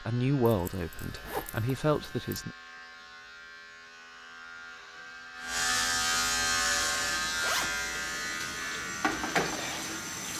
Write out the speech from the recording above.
A new world opened, and he felt that his...